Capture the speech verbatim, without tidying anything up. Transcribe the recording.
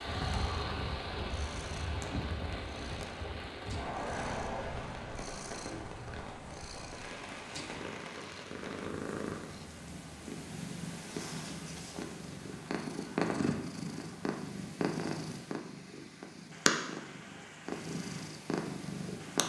(no speech)